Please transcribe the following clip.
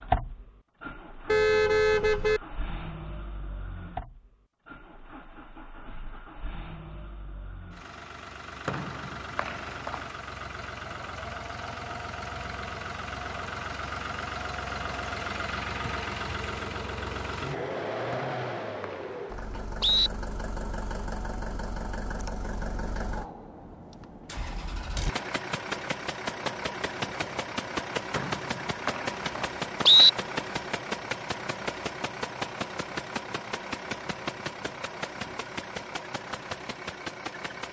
(no speech)